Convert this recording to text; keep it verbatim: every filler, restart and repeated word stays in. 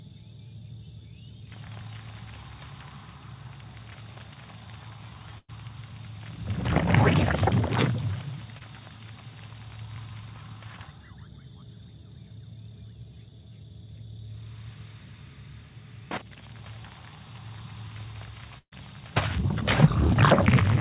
(no speech)